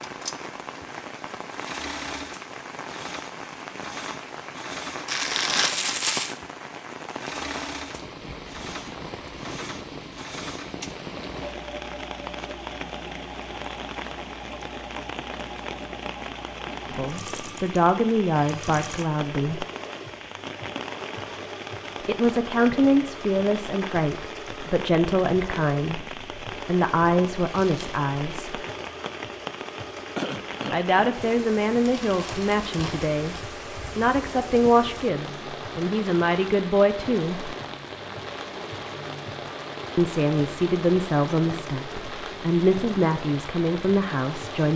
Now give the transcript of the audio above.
The dog in the yard barked loudly. It was a countenance fearless and frank, but gentle and kind, and the eyes were honest eyes. I doubt if there's a man in the hills to match him today, not excepting Wash Gibbs, and he's a mighty good boy too. And Sammy seated themselves on the step, and Mrs. Matthews, coming from the house, joined